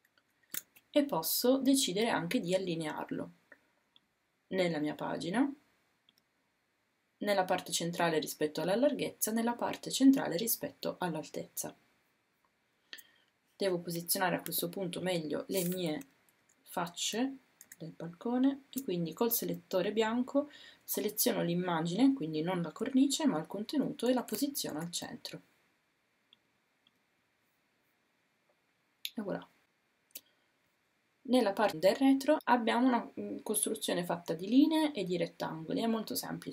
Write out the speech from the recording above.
e posso decidere anche di allinearlo nella mia pagina, nella parte centrale rispetto alla larghezza, nella parte centrale rispetto all'altezza. Devo posizionare a questo punto meglio le mie facce del balcone e quindi col selettore bianco seleziono l'immagine, quindi non la cornice ma il contenuto, e la posiziono al centro. E voilà. Nella parte del retro abbiamo una costruzione fatta di linee e di rettangoli, è molto semplice.